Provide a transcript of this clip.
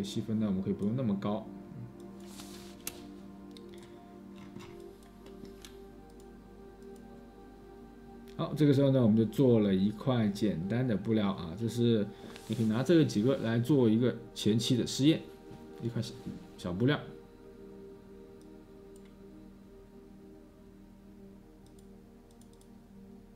细分呢，我们可以不用那么高。好，这个时候呢，我们就做了一块简单的布料啊，这是你可以拿这个几个来做一个前期的试验，一块小布料。